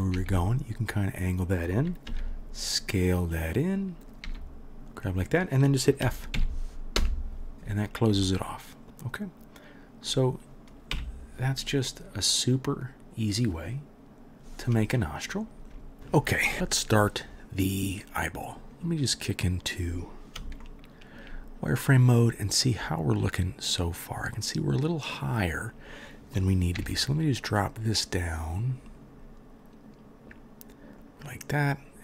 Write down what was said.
Where we're going, you can kind of angle that in, scale that in, grab like that, and then just hit F. And that closes it off. Okay, so that's just a super easy way to make a nostril. Okay, let's start the eyeball. Let me just kick into wireframe mode and see how we're looking so far. I can see we're a little higher than we need to be. So let me just drop this down like that,